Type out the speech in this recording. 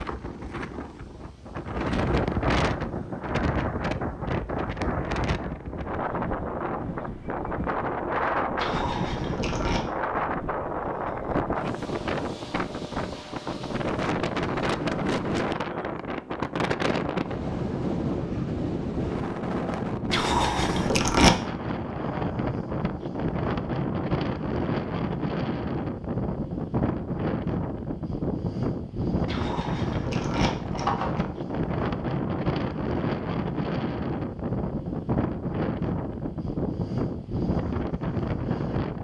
(no speech)